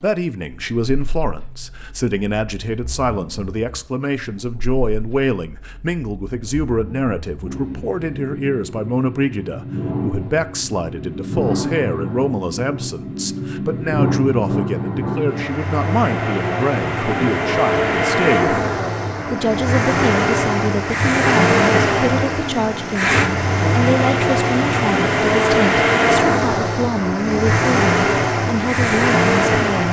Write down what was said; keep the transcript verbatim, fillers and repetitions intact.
That evening she was in Florence, sitting in agitated silence under the exclamations of joy and wailing, mingled with exuberant narrative, which were poured into her ears by Monna Brigida, who had backslided into false hair in Romola's absence, but now drew it off again and declared she would not mind being a grave, her dear child would stay with her. The judges of the theatre decided that the King of Ireland was acquitted of the charge against him, and they led Tristan in triumph to his tent, struck not with Flama or nearly killed him, and held his name in his power.